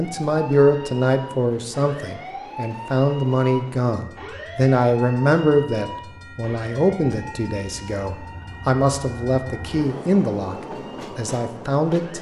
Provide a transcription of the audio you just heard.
Went to my bureau tonight for something and found the money gone. Then I remembered that when I opened it 2 days ago, I must have left the key in the lock, as I found it